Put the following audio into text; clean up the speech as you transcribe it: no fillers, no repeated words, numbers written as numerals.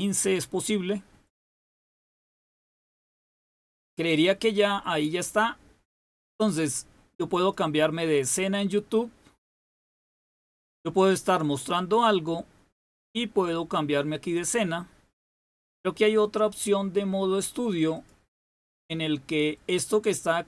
15 es posible. Creería que ya ahí ya está. Entonces yo puedo cambiarme de escena en YouTube. Yo puedo estar mostrando algo y puedo cambiarme aquí de escena. Creo que hay otra opción de modo estudio en el que esto que está